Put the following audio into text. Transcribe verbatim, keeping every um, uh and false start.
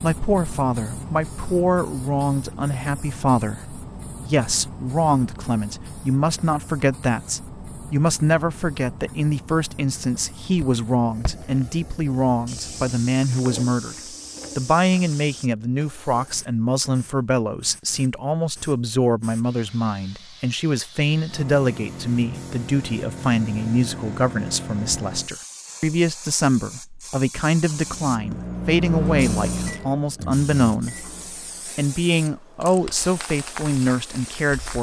My poor father, my poor, wronged, unhappy father. Yes, wronged, Clement. You must not forget that. You must never forget that in the first instance he was wronged, and deeply wronged, by the man who was murdered. The buying and making of the new frocks and muslin furbelows seemed almost to absorb my mother's mind, and she was fain to delegate to me the duty of finding a musical governess for Miss Lester. Previous December, of a kind of decline, fading away like almost unbeknown, and being, oh, so faithfully nursed and cared for